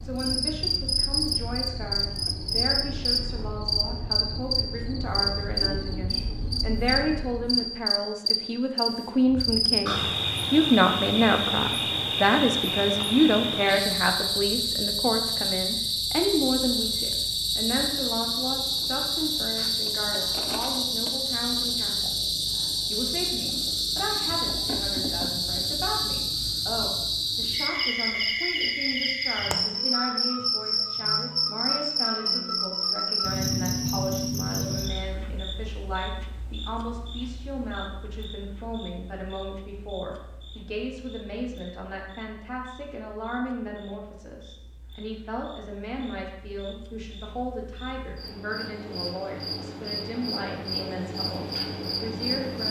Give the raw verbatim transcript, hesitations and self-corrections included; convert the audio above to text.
So when the bishop was come to Joyous there he showed Sir Launcelot how the Pope had written to Arthur and Antigone. And there he told him that perils, if he withheld the queen from the king. You've not made an outcry. That is because you don't care to have the police and the courts come in any more than we do. And then Sir Launcelot stuffed and furnished and garnished all his noble towns and castles. You will say to me, but I haven't two hundred thousand francs about me. Oh, the shot was on the point of being discharged when Thénardier's voice shouted. Marius found it difficult to recognize in that polished smile of a man in official life the almost bestial mouth which had been foaming but a moment before. He gazed with amazement on that fantastic and alarming metamorphosis, and he felt as a man might feel who should behold a tiger converted into a lawyer, but a dim light in the immense hall. His ear